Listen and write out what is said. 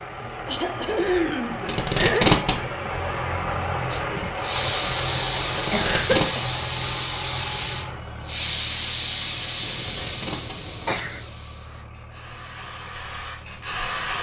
(no speech)